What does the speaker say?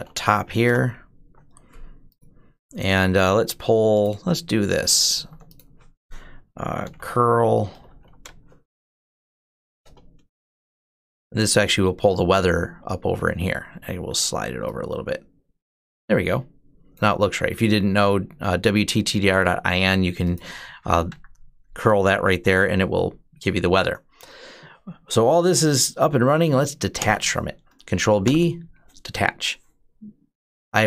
top here. And let's do this. Curl. This actually will pull the weather up over in here. And we'll slide it over a little bit. There we go. Now it looks right. If you didn't know, wttdr.in, you can curl that right there and it will give you the weather. So all this is up and running. Let's detach from it. Control B, detach.